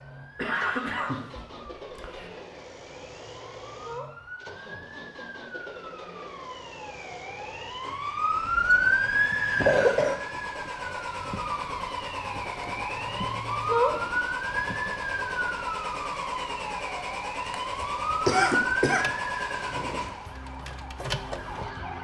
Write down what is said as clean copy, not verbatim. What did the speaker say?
(no speech)